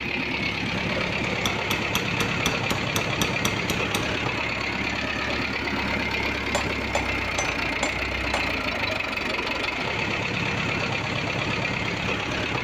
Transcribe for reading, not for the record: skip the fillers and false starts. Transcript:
(no speech)